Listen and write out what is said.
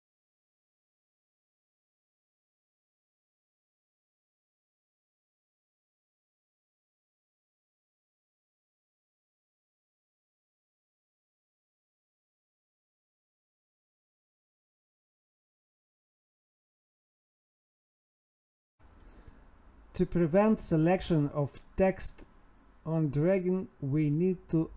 To prevent selection of text on Dragon, we need to